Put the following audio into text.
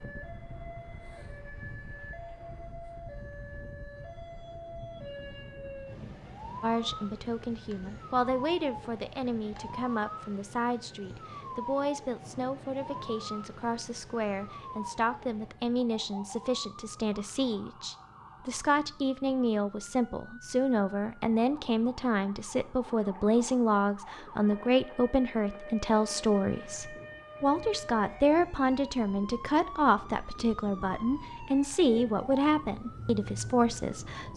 Large and betokened humor. While they waited for the enemy to come up from the side street, the boys built snow fortifications across the square and stocked them with ammunition sufficient to stand a siege. The Scotch evening meal was simple, soon over, and then came the time to sit before the blazing logs on the great open hearth and tell stories. Walter Scott thereupon determined to cut off that particular button and see what would happen of his forces,